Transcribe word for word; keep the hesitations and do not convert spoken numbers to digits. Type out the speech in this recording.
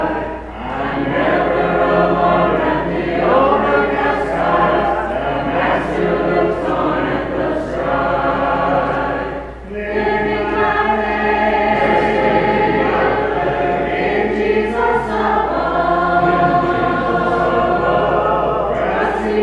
(no speech)